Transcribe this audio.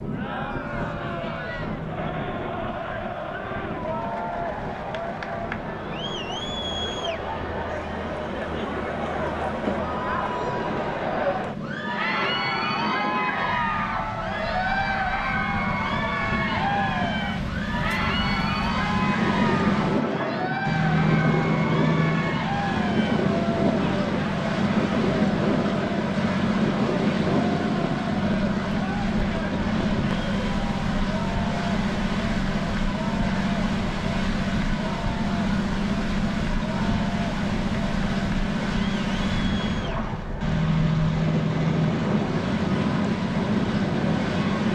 (no speech)